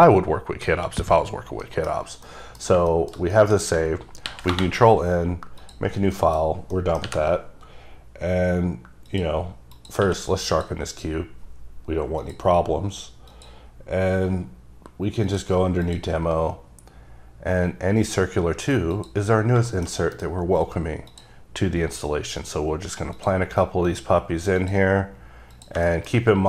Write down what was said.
I would work with KitOps if I was working with KitOps. So we have this saved. We can Control N, make a new file. We're done with that. And, you know, first let's sharpen this cube. We don't want any problems. And we can just go under New Demo. And AnyCircular 2 is our newest insert that we're welcoming to the installation. So we're just going to plant a couple of these puppies in here, and keep in mind